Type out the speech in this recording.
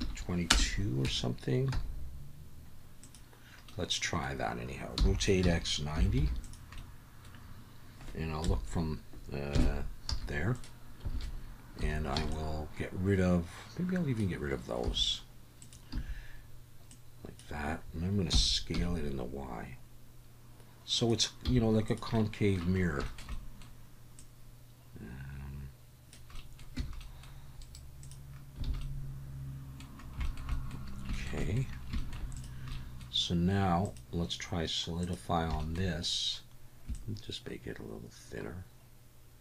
22 or something. Let's try that anyhow. Rotate X 90. And I'll look from there. And I will get rid of, maybe I'll even get rid of those. Like that. And I'm going to scale it in the Y. So it's, you know, like a concave mirror. Okay. So now let's try solidify on this. Just make it a little thinner.